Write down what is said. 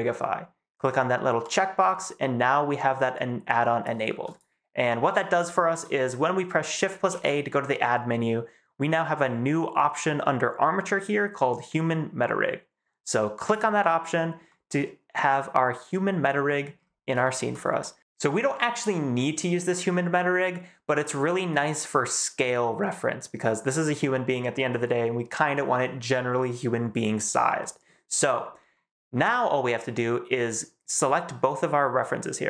Gigafi. Click on that little checkbox, and now we have that add-on enabled. And what that does for us is when we press Shift+A to go to the add menu, we now have a new option under Armature here called Human MetaRig. So click on that option to have our Human MetaRig in our scene for us. So we don't actually need to use this Human MetaRig, but it's really nice for scale reference because this is a human being at the end of the day, and we kind of want it generally human being sized. So now all we have to do is select both of our references here.